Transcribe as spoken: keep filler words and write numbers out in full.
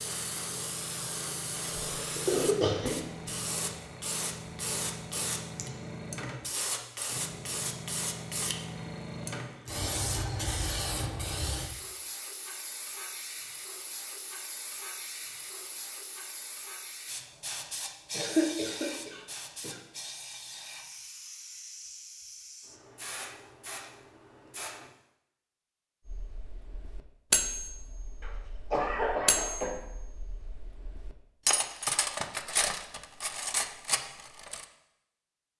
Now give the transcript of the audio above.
(no speech)